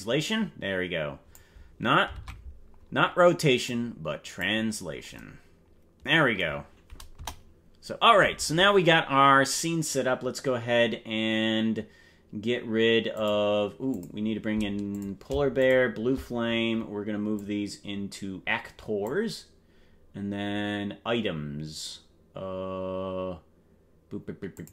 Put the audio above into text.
Translation? There we go. Not rotation, but translation. There we go. So, alright, so now we got our scene set up. Let's go ahead and get rid of... Ooh, we need to bring in Polar Bear, Blue Flame. We're going to move these into actors. And then items.